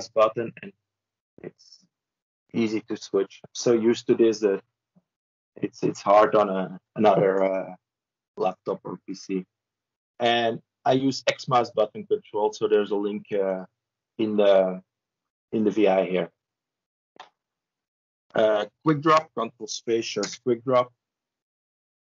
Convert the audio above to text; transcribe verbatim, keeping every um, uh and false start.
button, and it's easy to switch. I'm so used to this that it's it's hard on a another uh, laptop or P C. And I use X mouse button control, so there's a link uh, in the in the V I here. Uh, quick drop, control space shows quick drop.